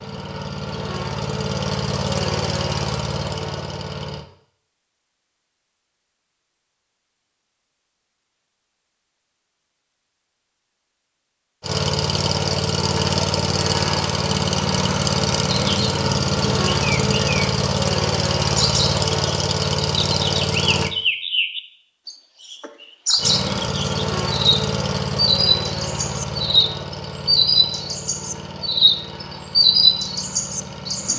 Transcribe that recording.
(no speech)